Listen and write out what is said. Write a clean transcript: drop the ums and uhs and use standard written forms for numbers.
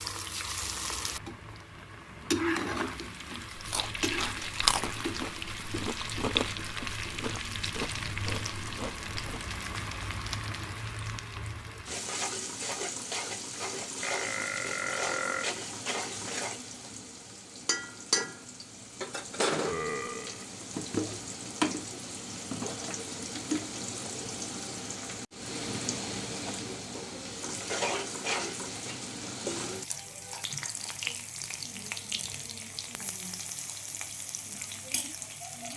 (no speech)